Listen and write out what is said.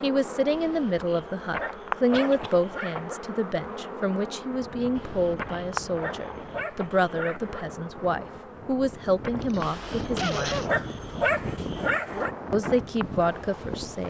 He was sitting in the middle of the hut, clinging with both hands to the bench from which he was being pulled by a soldier, the brother of the peasant's wife, who was helping him off with his Meyer. They keep vodka for sale.